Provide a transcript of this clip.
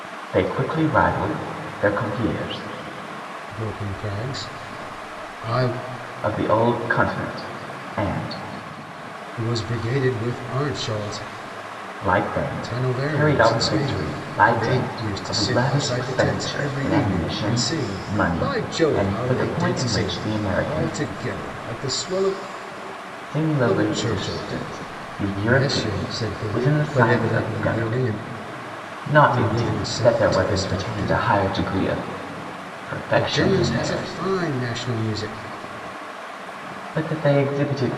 They quickly rivaled their compeers, European flags of the old continent, and it was brigaded with orange shawls. Like them, carried out the victory by dint of lavish expenditure in ammunition, money, and with the point in which the Americans, similarly persisted, the Europeans within the silence of the gunnery, not indeed that their weapons attained a higher degree of perfection than theirs, but that they exhibited